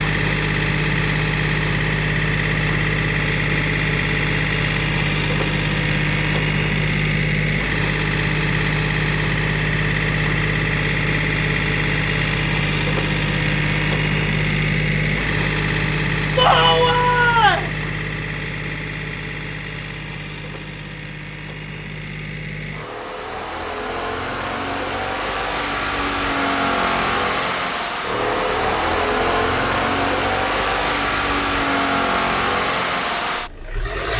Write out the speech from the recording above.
(no speech)